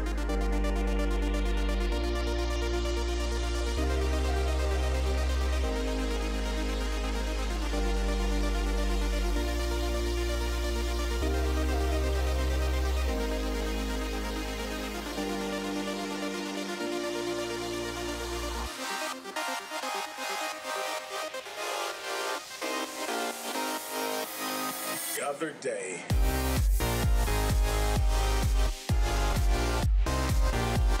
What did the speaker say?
Other day.